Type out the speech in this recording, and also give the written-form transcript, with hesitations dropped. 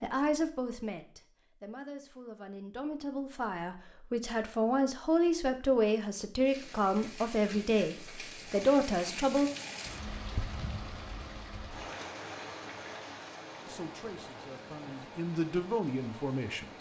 The eyes of both met, the mother's full of an indomitable fire which had for once wholly swept away her satiric calm of every day. The daughter's troubled traces are found in the Devonian Formation.